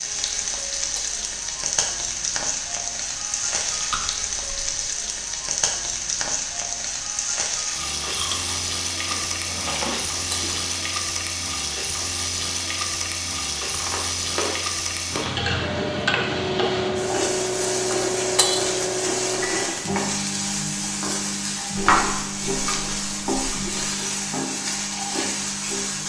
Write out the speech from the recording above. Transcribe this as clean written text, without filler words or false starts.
(no speech)